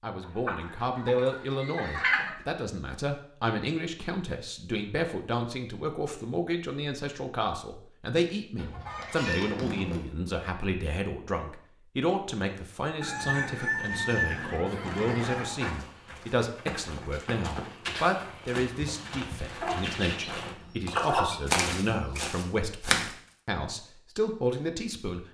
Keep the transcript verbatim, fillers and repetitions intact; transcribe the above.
I was born in Carbondale, Illinois. That doesn't matter. I'm an English countess, doing barefoot dancing to work off the mortgage on the ancestral castle. And they eat me. Someday when all the Indians are happily dead or drunk, it ought to make the finest scientific and survey corps that the world has ever seen. It does excellent work now. But there is this defect in its nature. It is officers in the know from West Point House, still holding the teaspoon